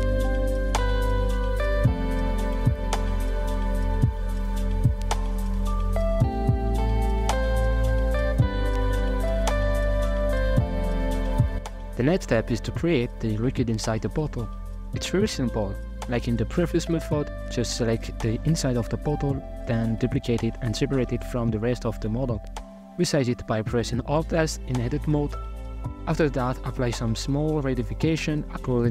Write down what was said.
The next step is to create the liquid inside the bottle. It's very simple. Like in the previous method, just select the inside of the bottle, then duplicate it and separate it from the rest of the model. Resize it by pressing Alt-S in edit mode. After that, apply some small radification according